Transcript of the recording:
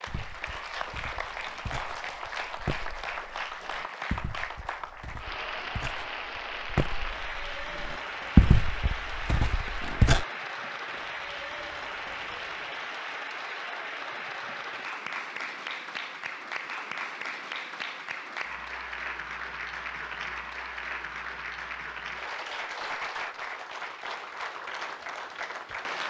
(no speech)